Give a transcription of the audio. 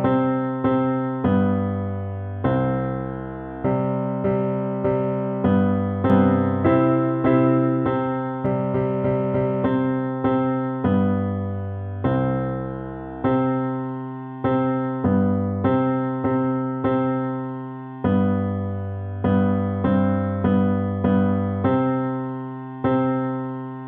(no speech)